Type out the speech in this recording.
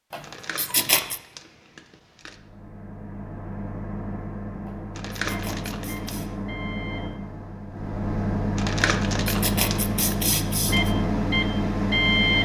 (no speech)